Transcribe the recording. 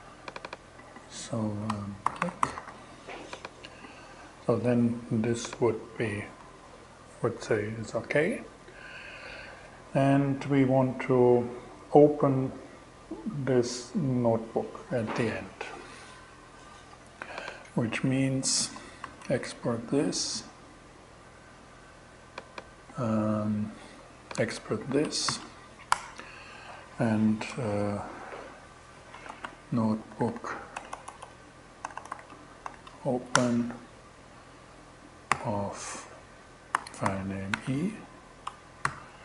So click. So then this would say it's okay. And we want to open this notebook at the end, which means export this, export this, and notebook open of file name E.